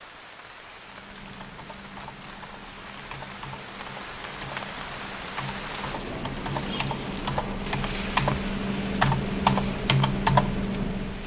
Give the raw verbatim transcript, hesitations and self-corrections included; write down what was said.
(no speech)